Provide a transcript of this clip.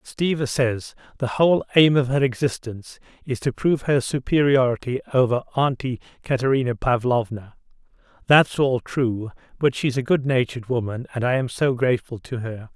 Steva says the whole aim of her existence is to prove her superiority over Auntie Katerina Pavlovna. That's all true, but she's a good-natured woman, and I am so grateful to her.